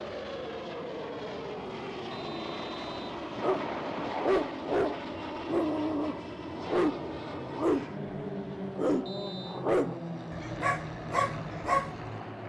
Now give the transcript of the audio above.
(no speech)